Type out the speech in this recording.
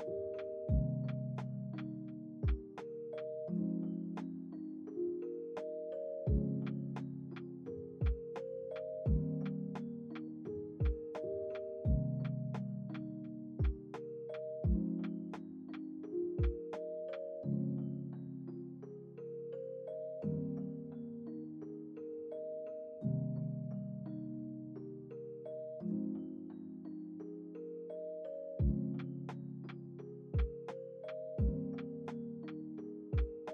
(no speech)